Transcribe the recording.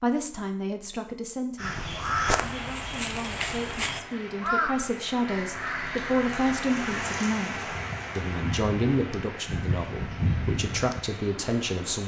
By this time they had struck a descending road, and were rushing along at breakneck speed into oppressive shadows that bore the first imprints of night. Women joined in the production of the novel, which attracted the attention of Sir